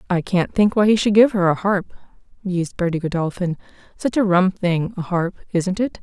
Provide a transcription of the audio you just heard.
"I can't think why he should give her a harp," mused Bertie Godolphin. "Such a rum thing, a harp, isn't it?